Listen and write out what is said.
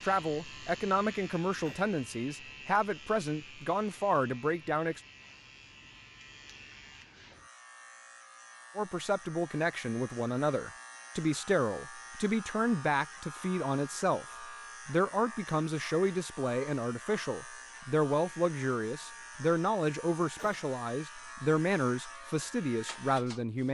travel, economic and commercial tendencies have at present gone far to break down more perceptible connection with one another, to be sterile, to be turned back to feed on itself. Their art becomes a showy display and artificial, their wealth luxurious, their knowledge over-specialized, their manners fastidious rather than humane.